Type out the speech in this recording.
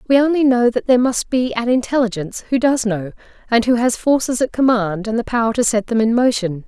We only know that there must be an intelligence who does know, and who has forces at command and the power to set them in motion.